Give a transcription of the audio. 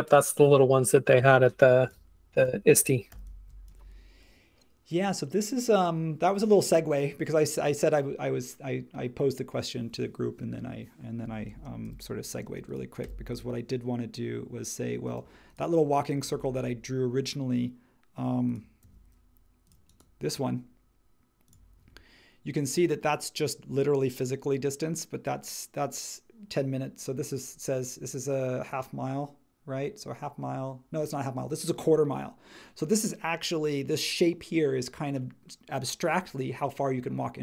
that's the little ones that they had at the ISTE. Yeah, so this is that was a little segue, because I said I posed the question to the group, and then I sort of segued really quick, because what I did want to do was say, well, that little walking circle that I drew originally, this one, you can see that that's just literally physically distance, but that's 10 minutes. So this is a half mile. Right? So a half mile, no, it's not a half mile. This is a quarter mile. So this is actually, this shape here is kind of abstractly how far you can walk